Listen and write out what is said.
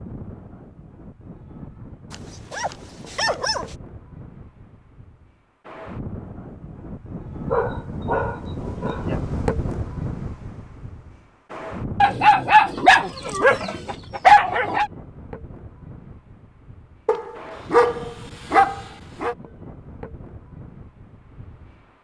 (no speech)